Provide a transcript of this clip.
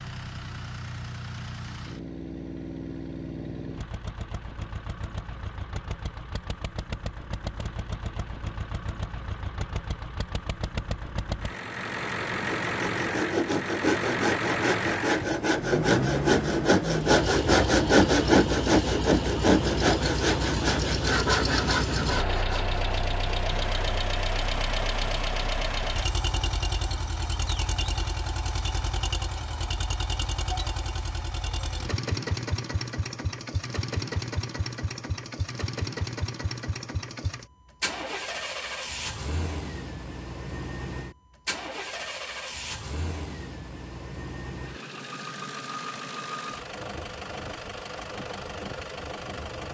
(no speech)